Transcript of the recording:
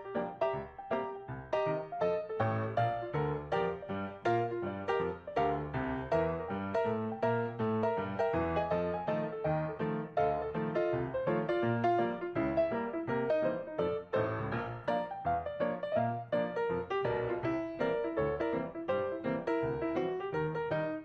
(no speech)